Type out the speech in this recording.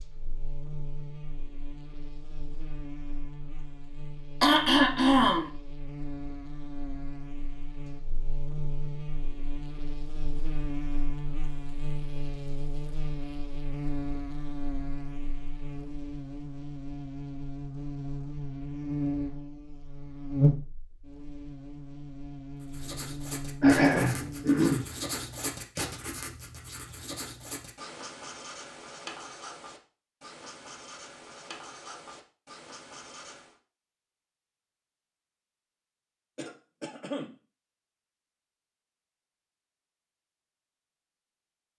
(no speech)